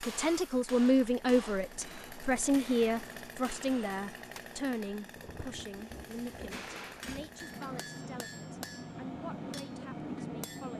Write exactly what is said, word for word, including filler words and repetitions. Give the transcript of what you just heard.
The tentacles were moving over it, pressing here, thrusting there, turning, pushing, manipulating. Nature's balance is delicate, and what great happenings may follow